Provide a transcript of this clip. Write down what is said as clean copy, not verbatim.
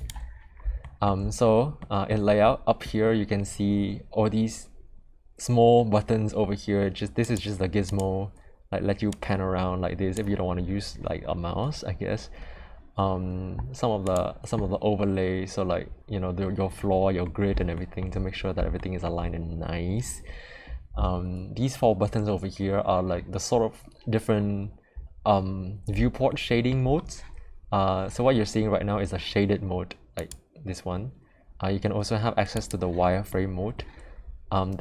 In layout up here, you can see all these small buttons over here. This is just the gizmo, like let you pan around like this if you don't want to use like a mouse, I guess. Some of the overlay, so like, you know, your floor, your grid and everything, to make sure that everything is aligned and nice. These 4 buttons over here are like the sort of different viewport shading modes. So what you're seeing right now is a shaded mode, like this one. You can also have access to the wireframe mode.